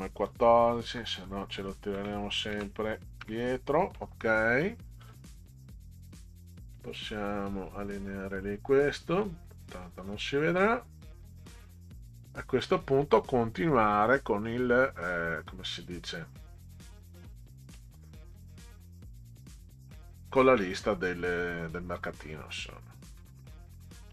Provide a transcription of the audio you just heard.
il 14, se no ce lo tireremo sempre dietro. Ok, possiamo allineare lì questo, tanto non si vedrà. A questo punto continuare con il come si dice, con la lista del mercatino, insomma.